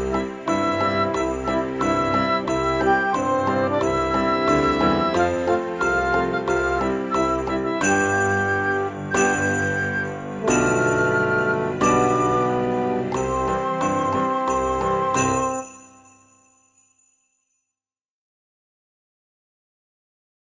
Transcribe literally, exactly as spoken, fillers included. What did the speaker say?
(no speech)